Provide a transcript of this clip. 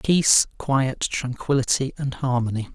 peace, quiet, tranquility and harmony.